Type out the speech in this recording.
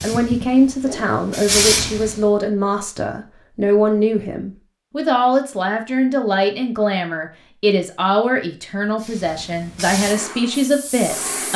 And when he came to the town over which he was lord and master, no one knew him. With all its laughter and delight and glamour, it is our eternal possession. I had a species of fit,